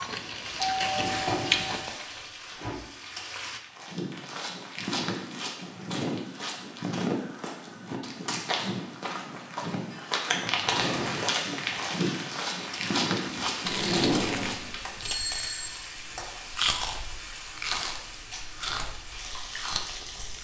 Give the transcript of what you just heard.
(no speech)